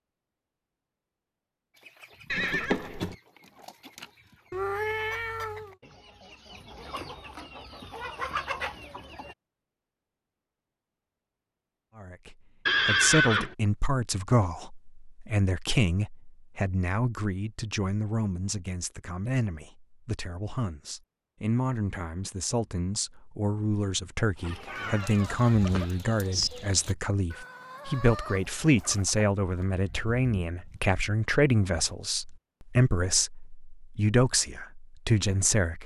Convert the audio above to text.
Had settled in parts of Gaul, and their king had now agreed to join the Romans against the common enemy, the terrible Huns. In modern times, the sultans, or rulers of Turkey, have been commonly regarded as the caliph. He built great fleets and sailed over the Mediterranean, capturing trading vessels. Empress Eudoxia to Genseric